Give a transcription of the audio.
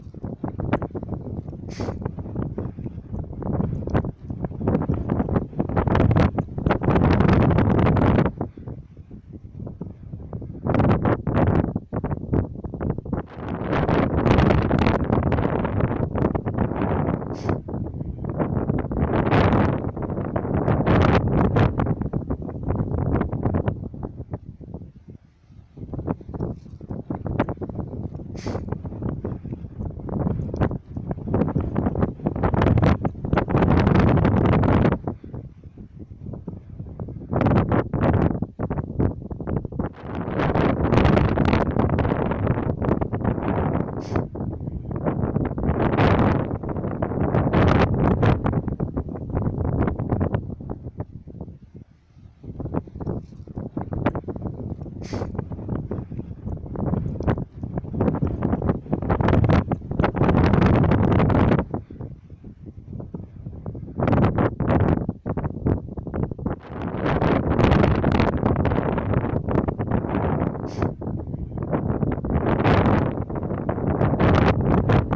(no speech)